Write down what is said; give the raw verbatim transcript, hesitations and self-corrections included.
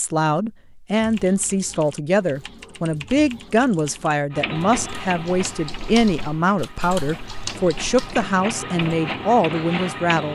loud and then ceased altogether, when a big gun was fired that must have wasted any amount of powder, for it shook the house and made all the windows rattle.